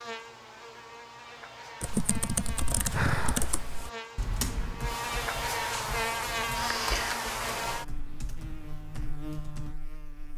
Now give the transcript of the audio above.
(no speech)